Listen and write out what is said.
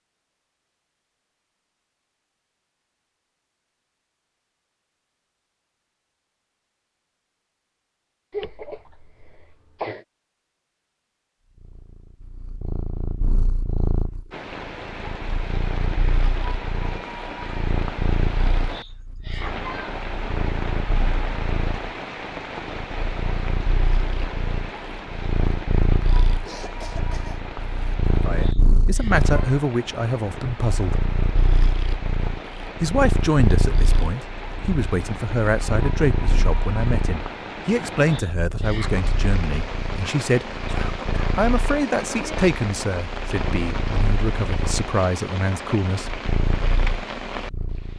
is a matter over which I have often puzzled. His wife joined us at this point. He was waiting for her outside a draper's shop when I met him. He explained to her that I was going to Germany, and she said, "I am afraid that seat's taken, sir," said B, when he had recovered his surprise at the man's coolness.